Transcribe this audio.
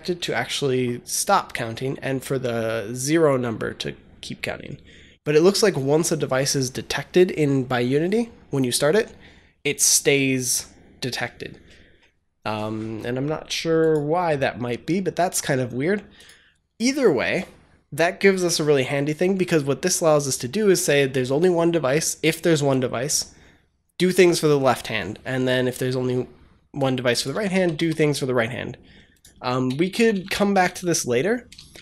to actually stop counting and for the 0 number to keep counting. But it looks like once a device is detected by Unity, when you start it, it stays detected. And I'm not sure why that might be, but that's kind of weird. Either way, that gives us a really handy thing, because what this allows us to do is say there's only one device. If there's one device, do things for the left hand. And then if there's only one device for the right hand, do things for the right hand. We could come back to this later,